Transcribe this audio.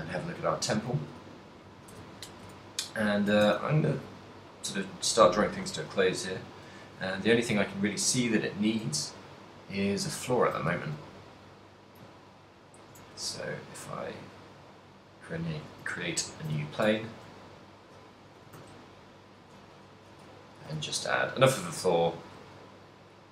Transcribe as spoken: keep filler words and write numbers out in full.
and have a look at our temple. And uh, I'm going to sort of start drawing things to a close here. And the only thing I can really see that it needs is a floor at the moment. So if I create a new plane and just add enough of a floor